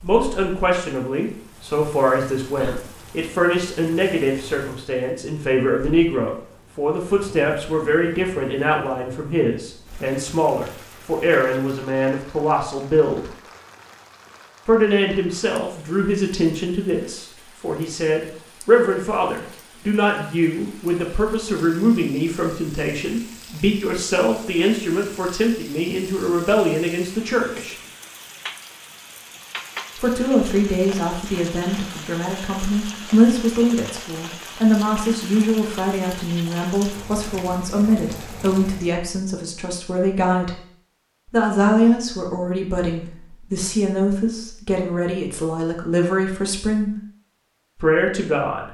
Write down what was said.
Most unquestionably, so far as this went, it furnished a negative circumstance in favor of the Negro, for the footsteps were very different in outline from his, and smaller, for Aaron was a man of colossal build. Ferdinand himself drew his attention to this, for he said, "Reverend Father, do not you, with the purpose of removing me from temptation, be yourself the instrument for tempting me into a rebellion against the Church?" For 2 or 3 days after the event of the dramatic company, Mills was the lead at school, and the master's usual Friday afternoon ramble was for once omitted, owing to the absence of his trustworthy guide. The azaleas were already budding, the ceanothus getting ready its lilac livery for spring. Prayer to God.